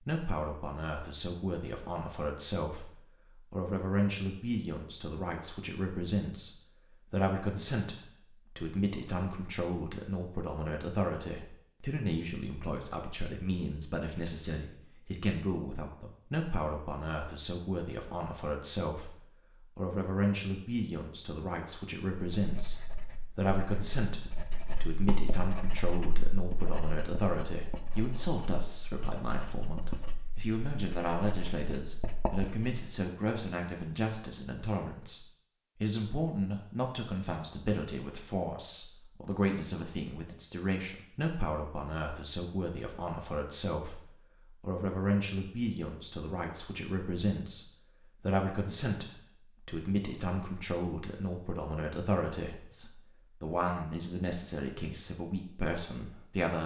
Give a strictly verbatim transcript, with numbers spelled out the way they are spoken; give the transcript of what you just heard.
No power upon earth is so worthy of honor for itself, or of reverential obedience to the rights which it represents, that I would consent to admit it uncontrolled and all predominant authority. Tyranny usually employs arbitrary means, but if necessary, it can rule without them. No power upon earth is so worthy of honor for itself, or of reverential obedience to the rights which it represents, that I would consent to admit it uncontrolled and all predominant authority. "You insult us," replied my informant, "if you imagine that our legislators could have committed so gross an act of injustice and intolerance. It is important not to confound stability with force, or the greatness of a thing with its duration. No power upon earth is so worthy of honor for itself, or of reverential obedience to the rights which it represents, that I would consent to admit it uncontrolled and all predominant authority. The one is the necessary case of a weak person, the other